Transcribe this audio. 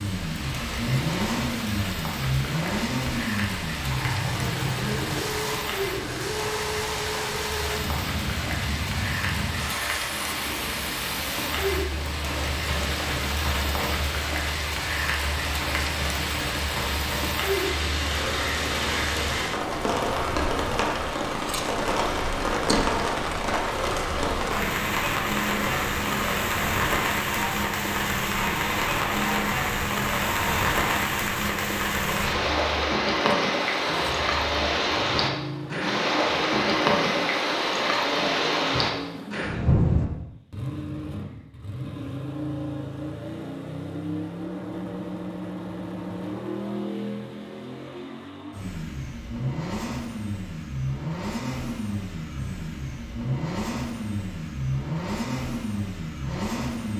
(no speech)